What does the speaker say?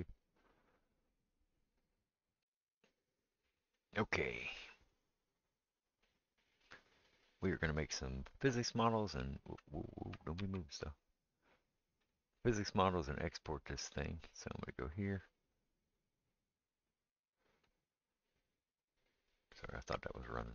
Okay. We are going to make some physics models and don't be moving stuff. Physics models and export this thing. So I'm going to go here. Sorry, I thought that was running.